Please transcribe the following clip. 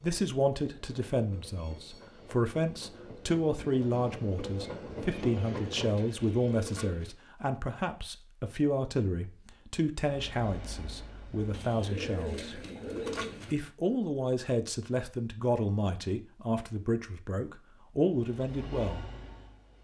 This is wanted to defend themselves. For offence, 2 or 3 large mortars, 1,500 shells with all necessaries, and perhaps a few artillery, 2 10-inch howitzers with 1,000 shells. If all the wise heads had left them to God Almighty after the bridge was broke, all would have ended well.